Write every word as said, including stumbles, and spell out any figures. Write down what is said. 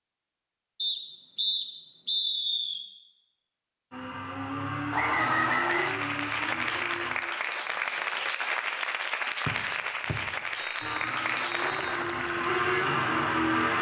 (no speech)